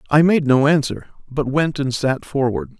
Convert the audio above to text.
I made no answer, but went and sat forward.